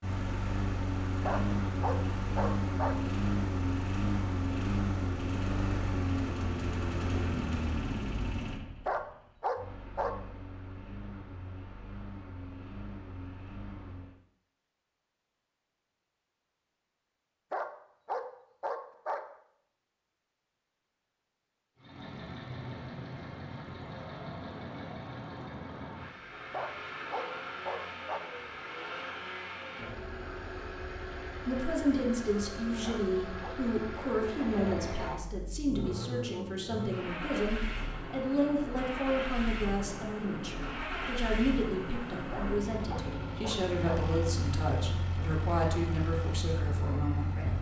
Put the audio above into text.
In the present instance, Eugenie, who for a few moments past had seemed to be searching for something in her bosom, at length let fall upon the grass a miniature, which I immediately picked up and presented to him. He shuddered at the loathsome touch, but her quietude never forsook her for a moment.